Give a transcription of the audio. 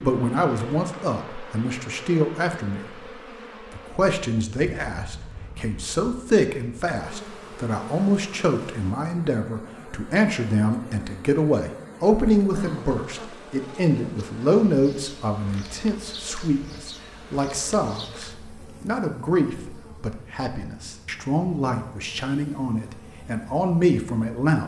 But when I was once up and Mr. Steele after me, the questions they asked came so thick and fast that I almost choked in my endeavor to answer them and to get away. Opening with a burst, it ended with low notes of an intense sweetness, like sobs, not of grief, but happiness. Strong light was shining on it and on me from a lamp